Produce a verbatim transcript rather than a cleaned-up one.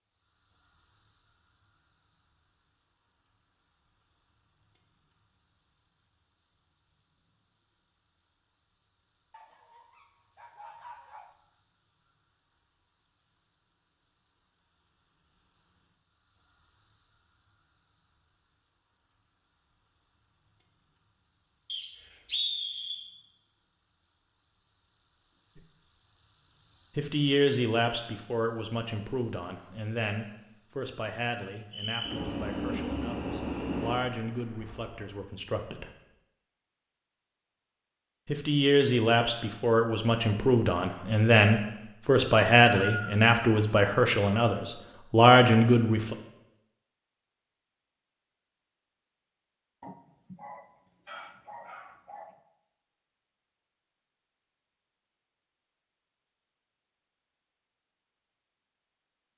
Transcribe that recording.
Fifty years elapsed before it was much improved on, and then, first by Hadley and afterwards by Herschel and others, large and good reflectors were constructed. Fifty years elapsed before it was much improved on, and then, first by Hadley and afterwards by Herschel and others, large and good reflectors.